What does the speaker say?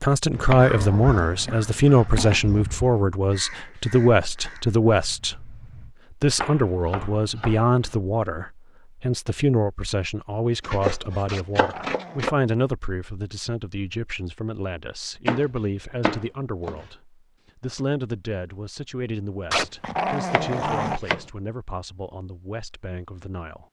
constant cry of the mourners as the funeral procession moved forward was, "To the west, to the west." This underworld was beyond the water, hence the funeral procession always crossed a body of water. We find another proof of the descent of the Egyptians from Atlantis in their belief as to the underworld. This land of the dead was situated in the west, hence the tombs were placed whenever possible on the west bank of the Nile.